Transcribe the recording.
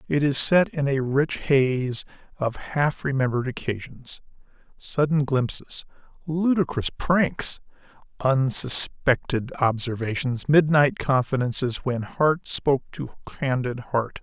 It is set in a rich haze of half-remembered occasions, sudden glimpses, ludicrous pranks, unsuspected observations, midnight confidences when heart spoke to candid heart.